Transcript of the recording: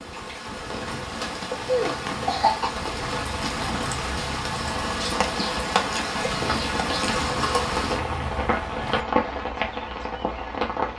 (no speech)